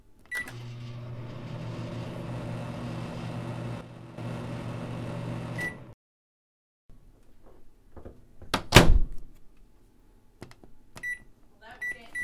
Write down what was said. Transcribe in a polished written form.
(no speech)